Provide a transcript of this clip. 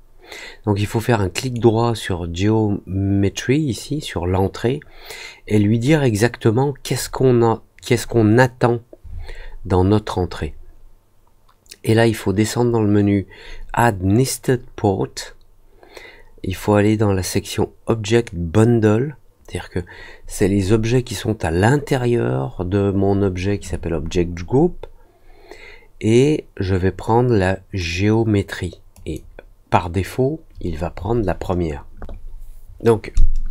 Donc il faut faire un clic droit sur Geometry ici, sur l'entrée, et lui dire exactement qu'est-ce qu'on attend dans notre entrée. Et là il faut descendre dans le menu Add Nested Port, il faut aller dans la section Object Bundle, c'est-à-dire que c'est les objets qui sont à l'intérieur de mon objet qui s'appelle Object Group, et je vais prendre la géométrie, et par défaut il va prendre la première. Donc